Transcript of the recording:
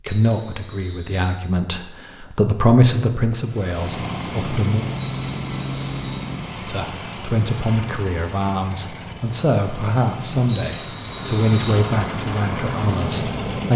cannot but agree with the argument that the promise of the Prince of Wales offered a more to enter upon the career of arms, and so, perhaps, someday, to win his way back to rank of honours.